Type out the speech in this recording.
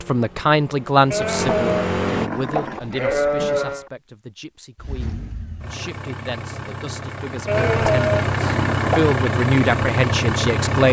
from the kindly glance of Sybil to the withered and inauspicious aspect of the gipsy queen, and shifted thence to the dusty figures of her attendants. Filled with renewed apprehension, she exclaimed,